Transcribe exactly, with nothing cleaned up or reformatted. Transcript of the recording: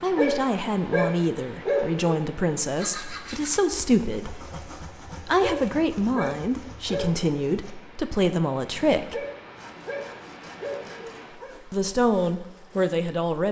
"I wish I hadn't one either," rejoined the Princess. "It is so stupid. I have a great mind," she continued, "to play them all a trick." The stone, where they had already